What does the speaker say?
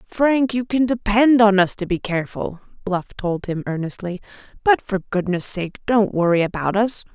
"Frank, you can depend on us to be careful," Bluff told him earnestly. "But for goodness sake, don't worry about us.